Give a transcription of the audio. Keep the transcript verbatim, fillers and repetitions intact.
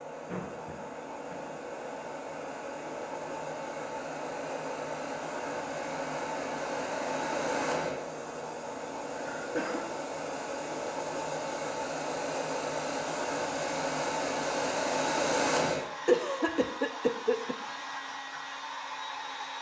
(no speech)